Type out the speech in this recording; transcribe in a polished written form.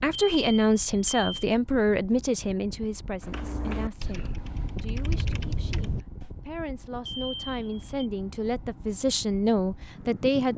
After he announced himself, the emperor admitted him into his presence and asked him, "Do you wish to keep sheep?" Parents lost no time in sending to let the physician know that they had